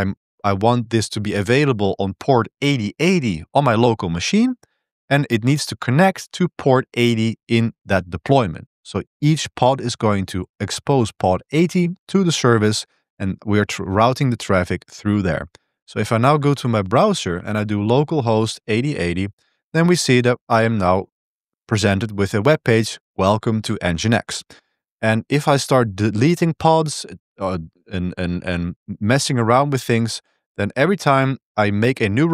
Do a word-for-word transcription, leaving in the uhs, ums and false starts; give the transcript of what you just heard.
I'm, I want this to be available on port eighty eighty on my local machine, and it needs to connect to port eighty in that deployment. So each pod is going to expose pod eighty to the service, and we are routing the traffic through there. So if I now go to my browser and I do localhost eighty eighty, then we see that I am now presented with a web page, welcome to Nginx. And if I start deleting pods uh, and, and, and messing around with things, then every time I make a new